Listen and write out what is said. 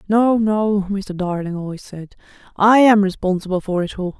No, Mr. Darling always said. I am responsible for it all.